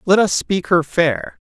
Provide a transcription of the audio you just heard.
Let us speak her fair.